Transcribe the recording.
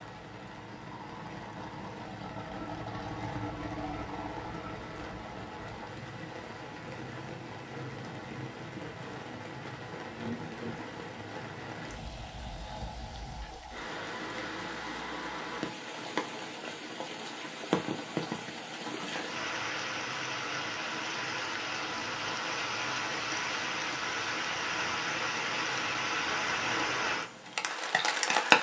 (no speech)